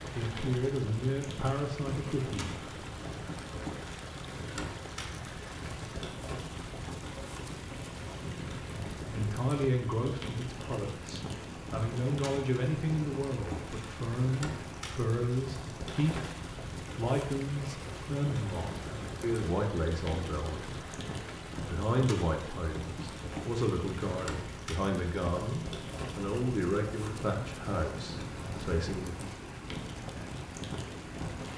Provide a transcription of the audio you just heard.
He created a new Parasite cookie. Entirely engrossed in its products, having no knowledge of anything in the world but fern, furs, heath, lichens, and moss. He had white lace all down. Behind the white pines was a little garden. Behind the garden, an old irregular thatched house facing